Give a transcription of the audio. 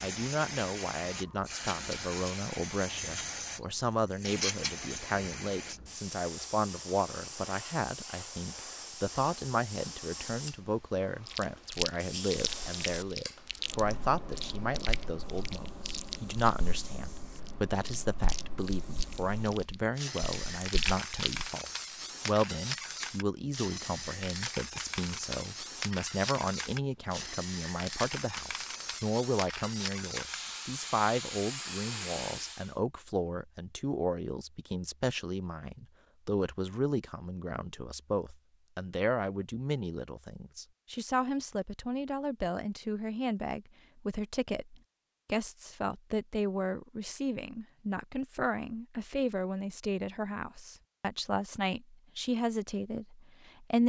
I do not know why I did not stop at Verona or Brescia, or some other neighborhood of the Italian lakes, since I was fond of water, but I had, I think, the thought in my head to return to Vauclaire in France, where I had lived, and there live, for I thought that she might like those old monks. You do not understand, but that is the fact, believe me, for I know it very well, and I would not tell you false. Well then, you will easily comprehend that this being so, you must never on any account come near my part of the house, nor will I come near yours. These 5 old green walls, an oak floor, and 2 oriels became specially mine, though it was really common ground to us both, and there I would do many little things. She saw him slip a $20 bill into her handbag with her ticket. Guests felt that they were receiving, not conferring, a favor when they stayed at her house. Much last night she hesitated, and